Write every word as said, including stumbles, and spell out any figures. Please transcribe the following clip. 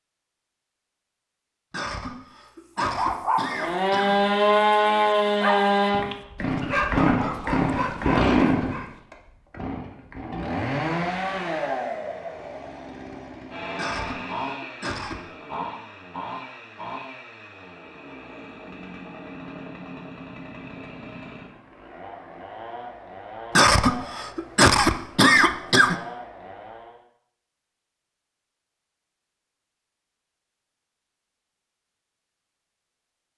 (no speech)